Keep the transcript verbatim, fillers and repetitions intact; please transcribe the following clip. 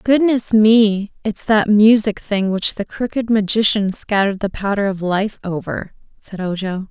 Goodness me, it's that music thing which the crooked magician scattered the powder of life over, said Ojo.